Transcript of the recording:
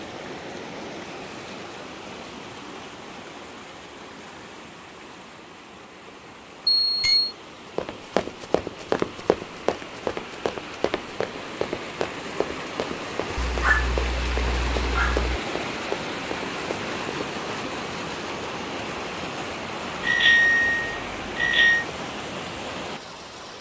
(no speech)